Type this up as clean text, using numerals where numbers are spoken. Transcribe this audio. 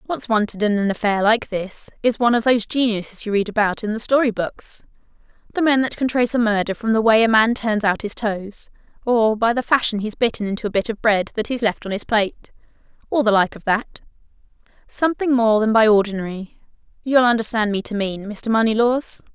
What's wanted in an affair like this is one of those geniuses you read about in the storybooks. The men that can trace a murder from the way a man turns out his toes, or by the fashion he's bitten into a bit of bread that he's left on his plate, or the like of that. Something more than by ordinary. You'll understand me to mean, Mr. Moneylaws?